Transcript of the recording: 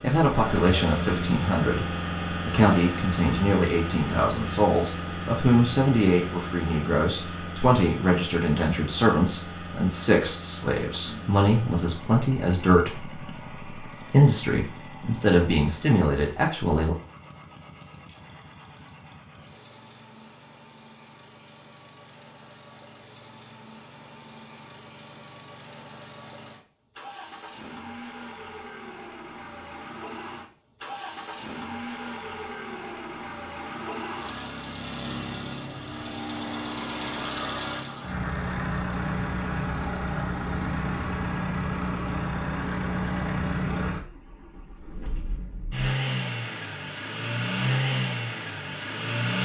It had a population of 1,500. The county contained nearly 18,000 souls, of whom 78 were free Negroes, 20 registered indentured servants, and 6 slaves. Money was as plenty as dirt. Industry, instead of being stimulated, actually